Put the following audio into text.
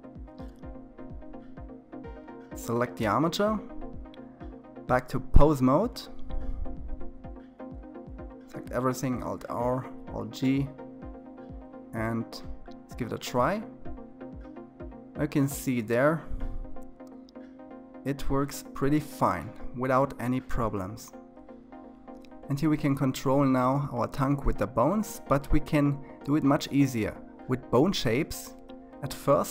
Select the armature, back to pose mode, select everything, Alt R, Alt G, and let's give it a try. You can see there, it works pretty fine, without any problems. And here we can control now our tongue with the bones, but we can do it much easier with bone shapes. At first